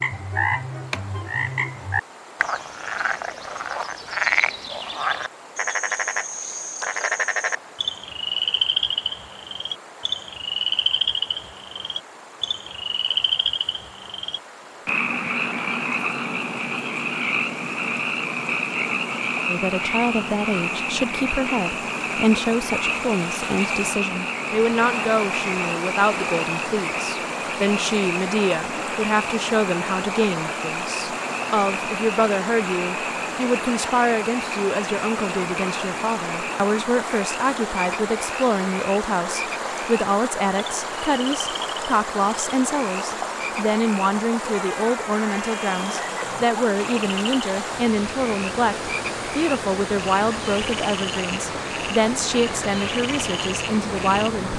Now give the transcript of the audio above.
That a child of that age should keep her head, and show such coolness and decision. They would not go, she knew, without the golden fleece. Then she, Medea, would have to show them how to gain the fleece. If your brother heard you, he would conspire against you as your uncle did against your father. Hours were at first occupied with exploring the old house, with all its attics, cuddies, cocklofts, and cellars, then in wandering through the old ornamental grounds that were, even in winter, and in total neglect, beautiful with their wild growth of evergreens. Thence she extended her researches into the wild and